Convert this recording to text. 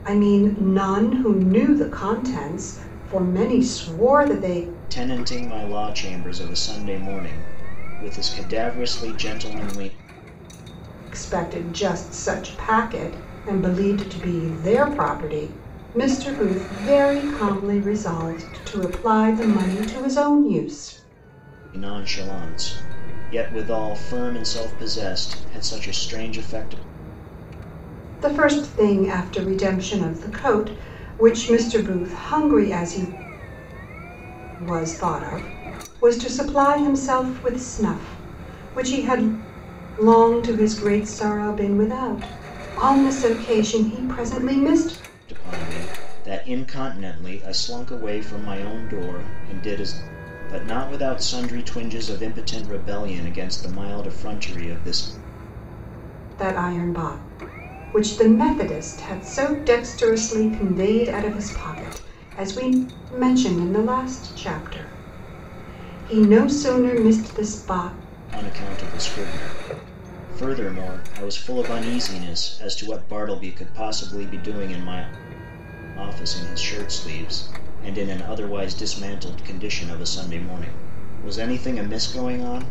I mean, none who knew the contents, for many swore that they... Tenanting my law chambers of a Sunday morning, with his cadaverously gentlemanly... expected just such packet, and believed it to be their property, Mr. Booth very calmly resolved to apply the money to his own use. Nonchalance, yet withal firm and self-possessed, had such a strange effect. The first thing after redemption of the coat, which Mr. Booth, hungry as he was thought of, was to supply himself with snuff, which he had long to his great sorrow been without. On this occasion he presently missed upon me, that incontinently I slunk away from my own door, and did as, but not without sundry twinges of impotent rebellion against the mild effrontery of this, that iron box, which the Methodist had so dexterously conveyed out of his pocket, as we mentioned in the last chapter. He no sooner missed this box, unaccountable scrivener. Furthermore, I was full of uneasiness as to what Bartleby could possibly be doing in my office in his shirt sleeves, and in an otherwise dismantled condition of a Sunday morning. Was anything amiss going on?